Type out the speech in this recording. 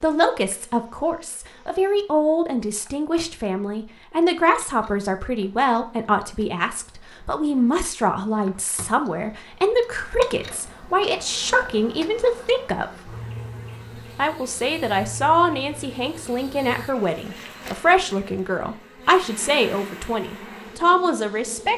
The locusts, of course, a very old and distinguished family, and the grasshoppers are pretty well and ought to be asked, but we must draw a line somewhere, and the crickets, why, it's shocking even to think of. I will say that I saw Nancy Hanks Lincoln at her wedding, a fresh-looking girl, I should say over 20. Tom was a respectable